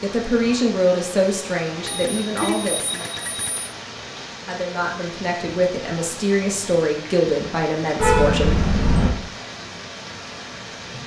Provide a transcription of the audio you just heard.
Yet the Parisian world is so strange that even all this, had there not been connected with it a mysterious story gilded by an immense fortune.